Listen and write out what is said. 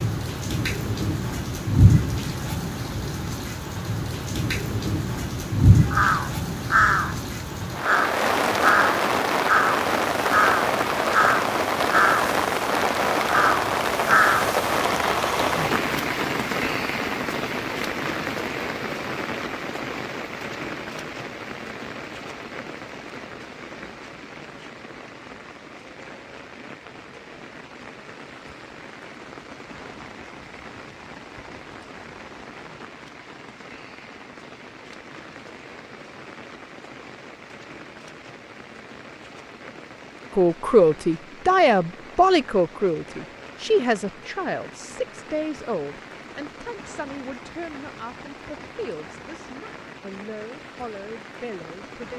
Cruelty, diabolical cruelty. She has a child 6 days old, and Tank Sunny would turn her out into the fields this night. A low, hollow bellow